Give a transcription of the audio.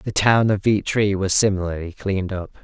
The town of Vitry was similarly cleaned up.